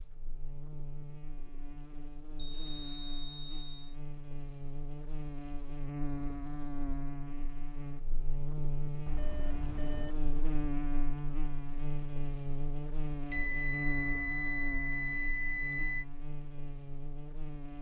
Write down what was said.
(no speech)